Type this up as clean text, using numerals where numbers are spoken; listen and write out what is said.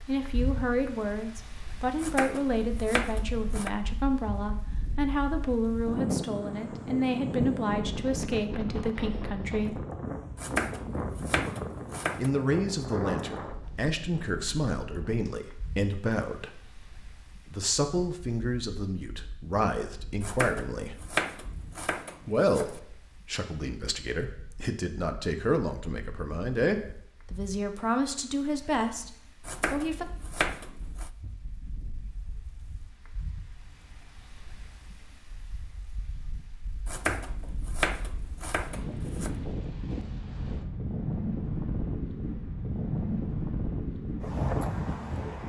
in a few hurried words, Button Bright related their adventure with the magic umbrella, and how the Boolooroo had stolen it, and they had been obliged to escape into the Pink Country. In the rays of the lantern, Ashton Kirk smiled urbanely and bowed. The supple fingers of the mute writhed inquiringly. "Well," chuckled the investigator, "it did not take her long to make up her mind, eh?" The Vizier promised to do his best, though he